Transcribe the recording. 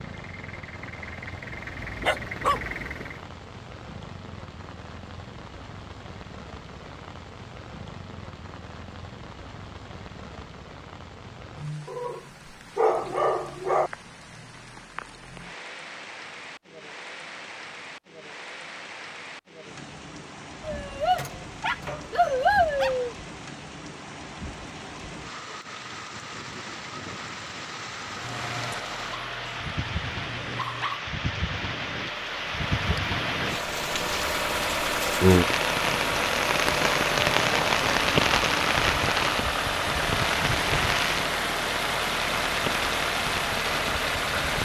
(no speech)